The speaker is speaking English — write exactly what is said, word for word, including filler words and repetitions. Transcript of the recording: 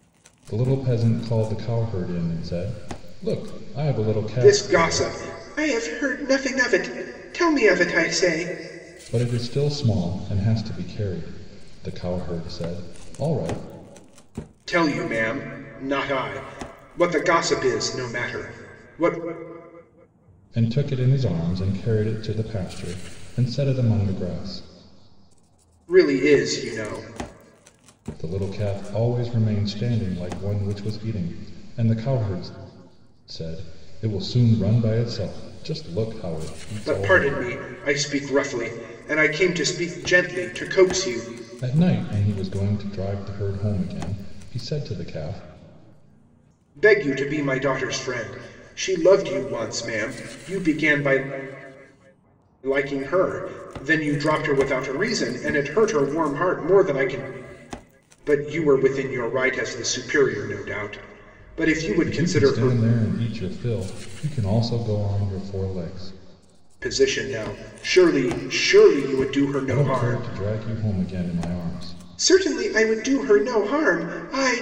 The little peasant called the cowherd in and said, "Look, I have a little calf." "This gossip! I have heard nothing of it. Tell me of it, I say." "But it is still small and has to be carried," the cowherd said. "All right." "Tell you, ma'am, not I. What the gossip is, no matter. What—" and took it in his arms and carried it to the pasture and set it among the grass. "Really is, you know." The little calf always remained standing like one which was eating, and the cowherd said, "It will soon run by itself. Just look how it eats." "But pardon me, I speak roughly, and I came to speak gently, to coax you." At night, when he was going to drive the herd home again, he said to the calf, "Beg you to be my daughter's friend. She loved you once, ma'am. You began by liking her. Then you dropped her without a reason, and it hurt her warm heart more than I can... But you were within your right as the superior, no doubt. But if you would if consider you can stand her... there and eat your fill, you can also go on your four legs." "Position now. Surely, surely you would do her no harm." "I don't care to drag you home again in my arms." "Certainly I would do her no harm. I...